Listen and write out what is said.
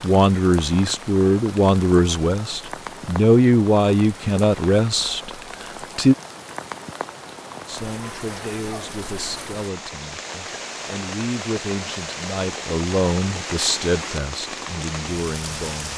Wanderers eastward, wanderers west, know you why you cannot rest? Sun travails with a skeleton, and weave with ancient night alone the steadfast and enduring bone.